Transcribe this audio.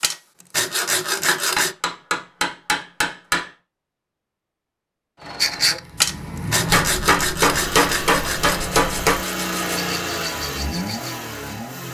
(no speech)